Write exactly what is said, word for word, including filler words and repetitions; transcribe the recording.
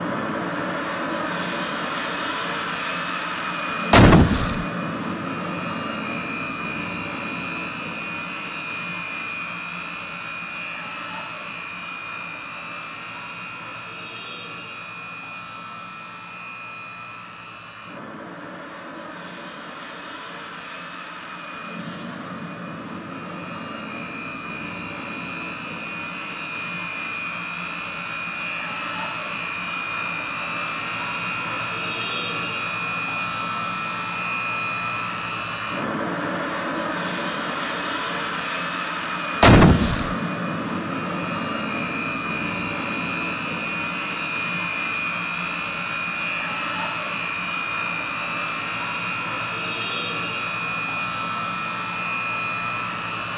(no speech)